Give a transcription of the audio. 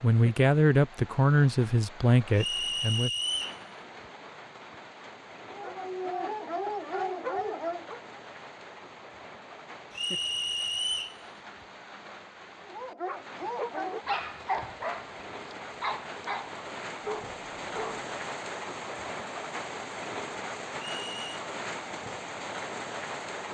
When we gathered up the corners of his blanket and with